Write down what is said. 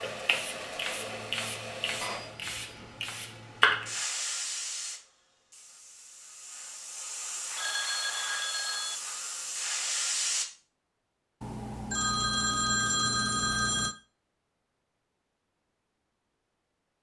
(no speech)